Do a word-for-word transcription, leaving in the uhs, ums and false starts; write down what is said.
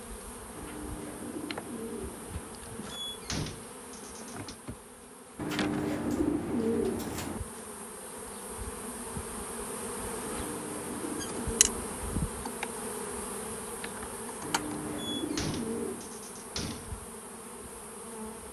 (no speech)